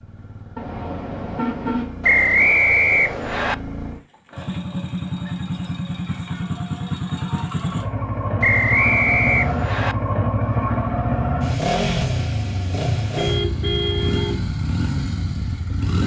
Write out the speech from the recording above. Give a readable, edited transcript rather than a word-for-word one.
(no speech)